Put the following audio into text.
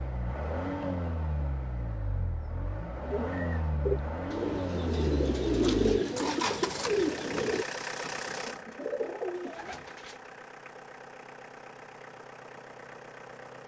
(no speech)